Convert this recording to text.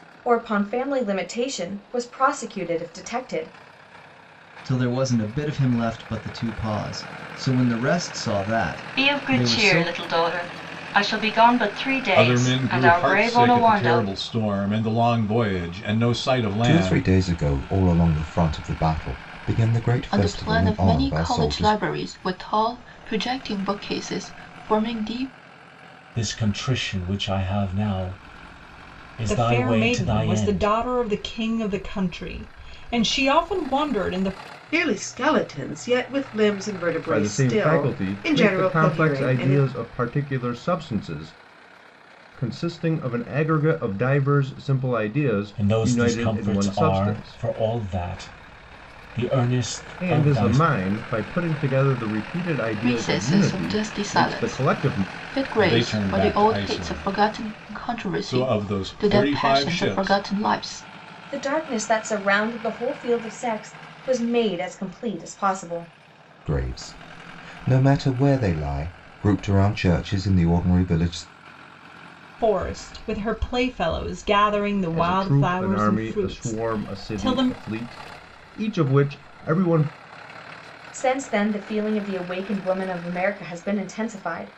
or upon family limitation, was prosecuted if detected. Till there wasn't a bit of him left but the 2 paws. So when the rest saw that... Be of good cheer, little daughter. I shall be gone but 3 days, other men grew heartsick at the terrible storm and the long voyage, and no sight of land. 2 or 3 days ago, all along the front of the battle, began the great festival in honor of our soldiers. On the plan of many college libraries, with tall, projecting bookcases, forming deep... This contrition which I have now is the thy way to thy end. The fair maiden was the daughter of the king of the country, and she often wandered in the... Nearly skeletons, yet with limbs and vertebrae still, in general, the complex ideas of particular substances, consisting of an aggregate of divers simple ideas, and those united in one substance. Are, for all that, the earnest and is the mind, by putting together the repeated ideas recesses of dusty silence, the collective fit grace, or the old hates of forgotten controversy, so of those the dead passions of forgotten lives. The darkness that surrounded the whole field of sex was made as complete as possible. Graves, no matter where they lie, grouped around churches in the ordinary village forest, with her playfellows gathering the wild flowers and fruits, a swarm, a city, a fleet, each of which everyone... Since then, the feeling of the awakened woman of America has been intensified.